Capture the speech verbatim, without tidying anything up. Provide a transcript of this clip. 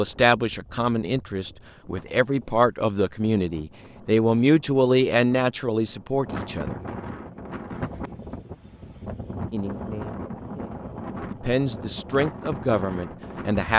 establish a common interest with every part of the community, they will mutually and naturally support each other. Depends the strength of government and the